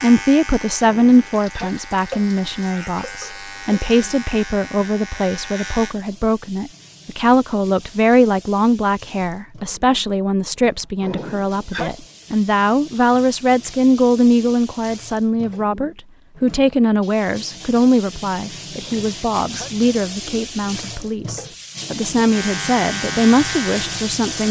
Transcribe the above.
Anthea put the 7 and 4 back in the missionary box, and pasted paper over the place where the poker had broken it. The calico looked very like long black hair, especially when the strips began to curl up a bit. "And thou, valorous Redskin?" Golden Eagle inquired suddenly of Robert, who, taken unawares, could only reply that he was Bobs, leader of the Cape Mounted Police. But the Samoyed had said that they must have wished for something